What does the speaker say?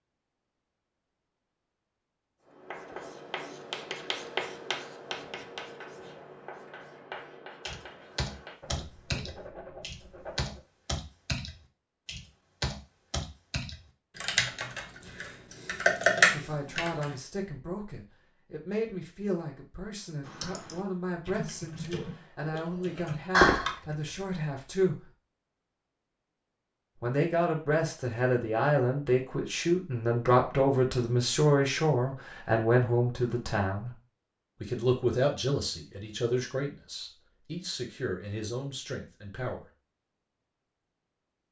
If I trod on a stick and broke it, it made me feel like a person had cut one of my breasts in two, and I only got half, and the short half too. When they got abreast the head of the island, they quit shooting and dropped over to the Missouri shore and went home to the town. We could look without jealousy at each other's greatness, each secure in his own strength and power.